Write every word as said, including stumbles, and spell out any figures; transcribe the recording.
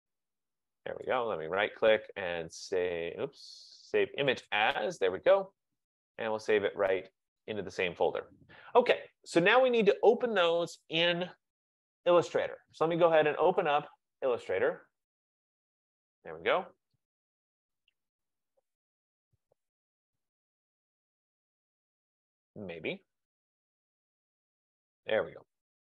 There we go. Let me right click and say, oops, save image as, there we go. And we'll save it right into the same folder. Okay, so now we need to open those in Illustrator. So let me go ahead and open up Illustrator. There we go. Maybe. There we go.